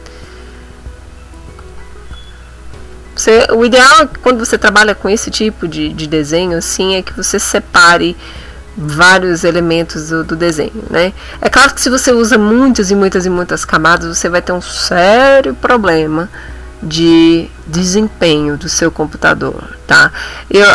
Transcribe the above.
O ideal quando você trabalha com esse tipo de desenho assim, é que você separe vários elementos do desenho, né? É claro que se você usa muitas camadas, você vai ter um sério problema de desempenho do seu computador, tá?